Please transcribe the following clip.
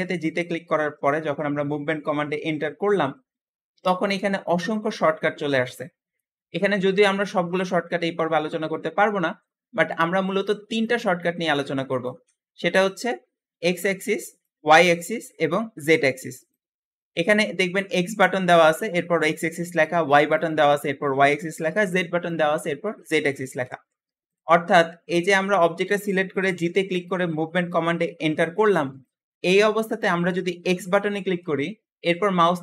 এতে জিতে ক্লিক করার পরে যখন আমরা মুভমেন্ট কমান্ডে এন্টার করলাম তখন এখানে অসংখ্য শর্টকাট চলে আসছে। এখানে যদিও আমরা সবগুলো শর্টকাট এই পর্বে আলোচনা করতে পারবো না, বাট আমরা মূলত 3টা শর্টকাট নিয়ে আলোচনা করব। সেটা হচ্ছে এক্স অ্যাক্সিস, ওয়াই অ্যাক্সিস এবং জেড অ্যাক্সিস। এখানে দেখবেন এক্স বাটন দেওয়া আছে, এরপর এক্স অ্যাক্সিস লেখা, ওয়াই বাটন দেওয়া আছে, এরপর ওয়াই অ্যাক্সিস লেখা, জেড বাটন দেওয়া আছে, এরপর জেড অ্যাক্সিস লেখা। অর্থাৎ এই যে আমরা অবজেক্টটা সিলেক্ট করে জিতে ক্লিক করে মুভমেন্ট কমান্ডে এন্টার করলাম, এই অবস্থাতে আমরা যদি এক্স বাটনে ক্লিক করি, এরপর মাউস